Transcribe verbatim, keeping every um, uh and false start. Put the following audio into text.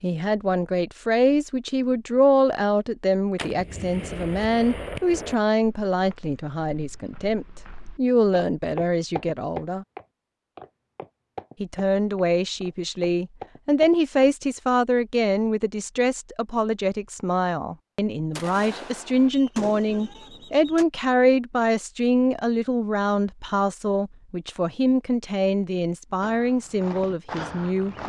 He had one great phrase which he would drawl out at them with the accents of a man who is trying politely to hide his contempt. "You'll learn better as you get older." He turned away sheepishly, and then he faced his father again with a distressed, apologetic smile. And in the bright, astringent morning, Edwin carried by a string a little round parcel which for him contained the inspiring symbol of his new